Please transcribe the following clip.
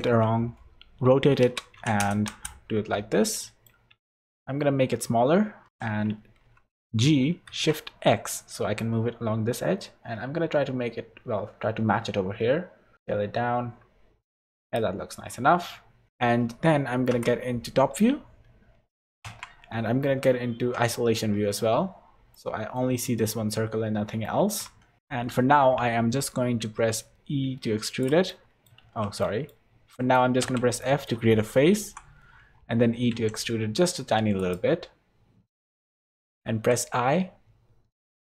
around, rotate it and do it like this. I'm gonna make it smaller and G, Shift X, so I can move it along this edge, and I'm gonna try to make it, well, try to match it over here, scale it down, and that looks nice enough. And then I'm gonna get into top view, and I'm gonna get into isolation view as well, so I only see this one circle and nothing else. And for now I am just going to press E to extrude it. Oh, sorry. For now I'm just gonna press F to create a face, and then E to extrude it just a tiny little bit, and press I